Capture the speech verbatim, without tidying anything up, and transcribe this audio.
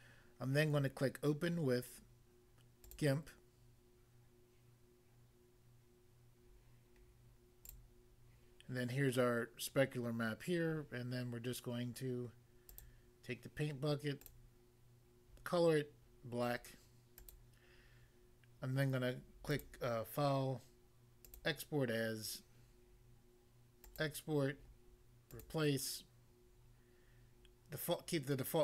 I'm then going to click Open with GIMP. And then here's our specular map here, and then we're just going to take the paint bucket, color it black. I'm then going to click uh, File, Export As, Export, Replace, default, keep the default